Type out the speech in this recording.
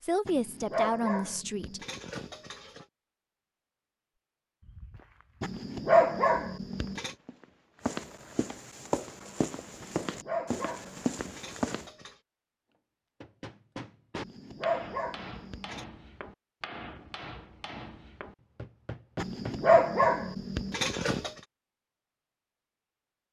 Sylvia stepped out on the street.